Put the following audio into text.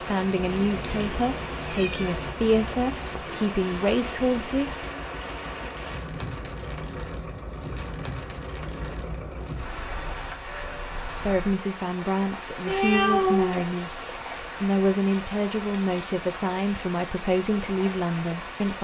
founding a newspaper, taking a theatre, keeping racehorses. There of Mrs. Van Brandt's refusal to marry me, and there was an intelligible motive assigned for my proposing to leave London.